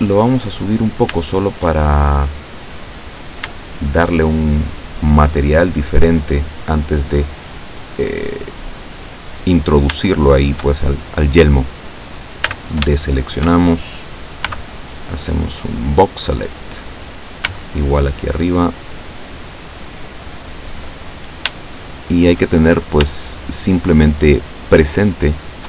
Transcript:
Lo vamos a subir un poco solo para darle un material diferente antes de introducirlo ahí pues al yelmo. Deseleccionamos, hacemos un box select, igual aquí arriba, y hay que tener pues simplemente presente